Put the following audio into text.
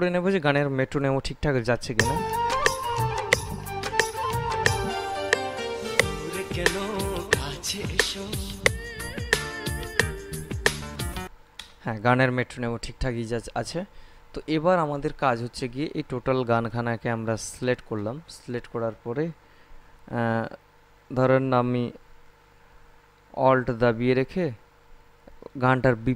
করে নেব যে গানের মেট্রোনেমও ঠিকঠাক যাচ্ছে কিনা। হ্যাঁ, গানের মেট্রোনেমও ঠিকঠাকই আছে। তো এবার আমাদের কাজ হচ্ছে গিয়ে এই টোটাল গানখানাকে আমরা সিলেক্ট করলাম। সিলেক্ট করার পরে ধরেন আমি অল্ট দাবিয়ে রেখে গানটার